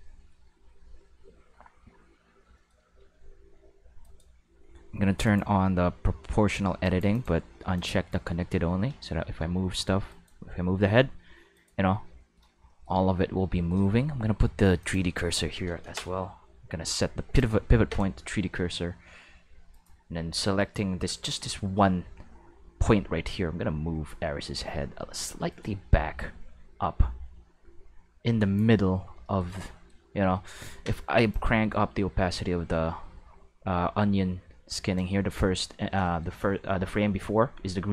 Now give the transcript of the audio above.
I'm gonna turn on the proportional editing, but uncheck the connected only, so that if I move stuff, if I move the head, you know, all of it will be moving. I'm gonna put the 3D cursor here as well. I'm gonna set the pivot point to 3D cursor, and then selecting just this one point right here, I'm gonna move Aeris's head slightly back up in the middle of, you know, if I crank up the opacity of the onion skinning here, the frame before is the green